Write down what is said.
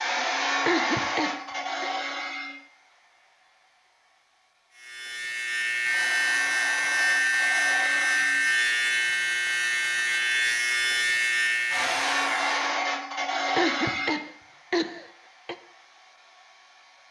(no speech)